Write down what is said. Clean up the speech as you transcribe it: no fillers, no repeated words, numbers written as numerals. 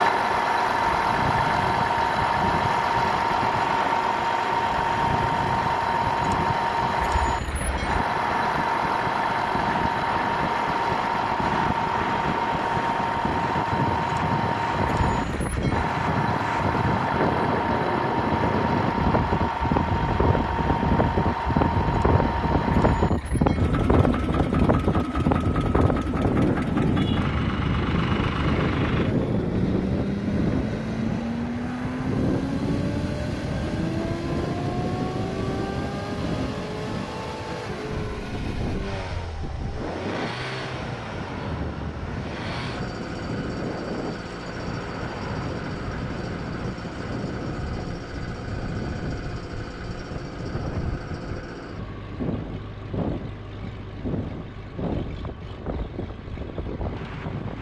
(no speech)